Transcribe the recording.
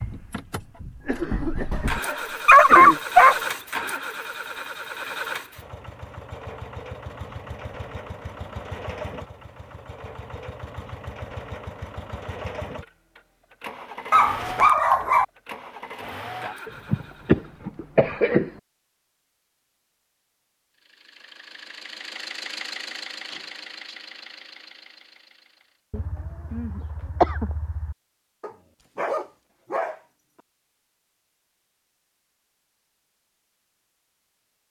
(no speech)